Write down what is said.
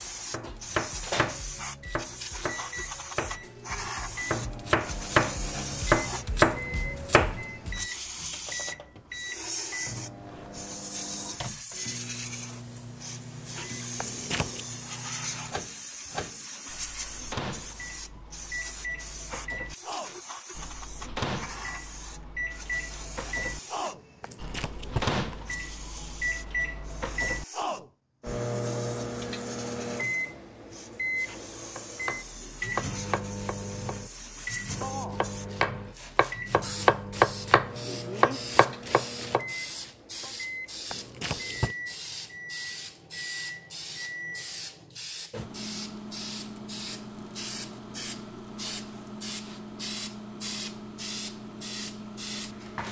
(no speech)